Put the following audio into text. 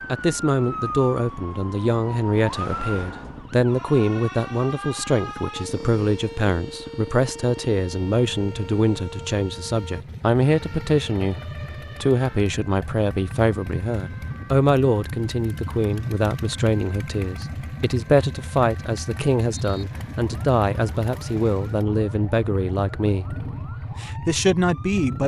At this moment the door opened and the young Henrietta appeared. Then the Queen, with that wonderful strength which is the privilege of parents, repressed her tears and motioned to De Winter to change the subject. "I am here to petition you. Too happy should my prayer be favourably heard. O my lord," continued the Queen, without restraining her tears, "it is better to fight as the King has done, and to die, as perhaps he will, than live in beggary like me." "This should not be, but